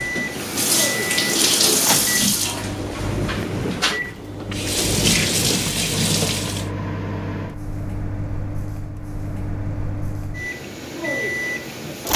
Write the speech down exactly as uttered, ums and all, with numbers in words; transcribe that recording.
(no speech)